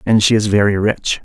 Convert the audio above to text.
and she is very rich.